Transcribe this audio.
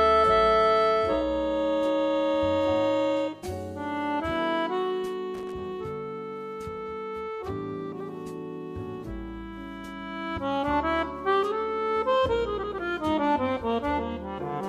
(no speech)